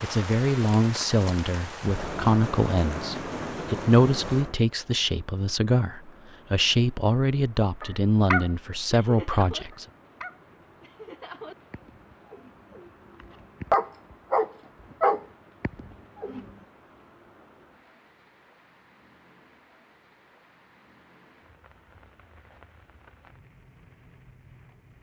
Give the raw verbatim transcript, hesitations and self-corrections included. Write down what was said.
It's a very long cylinder with conical ends. It noticeably takes the shape of a cigar, a shape already adopted in London for several projects.